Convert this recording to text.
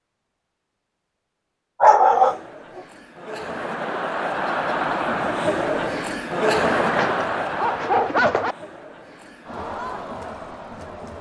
(no speech)